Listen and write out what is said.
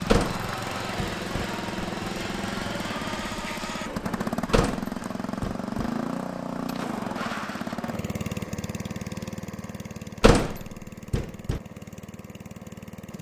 (no speech)